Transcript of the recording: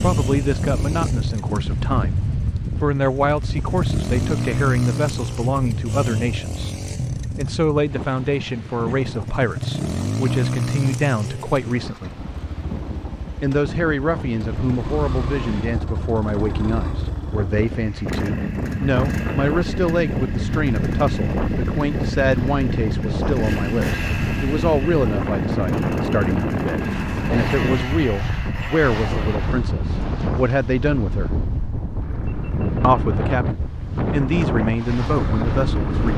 Probably this got monotonous in course of time, for in their wild sea courses they took to harrying the vessels belonging to other nations, and so laid the foundation for a race of pirates, which has continued down to quite recently. And those hairy ruffians of whom a horrible vision danced before my waking eyes, were they fancy too? No, my wrist still ached with the strain of a tussle. The quaint, sad wine taste was still on my lips. It was all real enough, I decided, starting up in bed. And if it was real, where was the little princess? What had they done with her? Off with the captain, and these remained in the boat when the vessel was reached.